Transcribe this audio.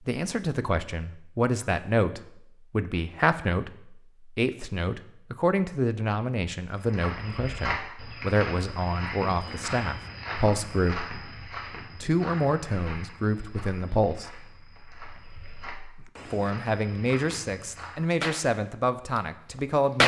The answer to the question, what is that note, would be half note, eighth note, according to the denomination of the note in question, whether it was on or off the staff. Pulse group. 2 or more tones grouped within the pulse. Form having major 6th and major 7th above tonic to be called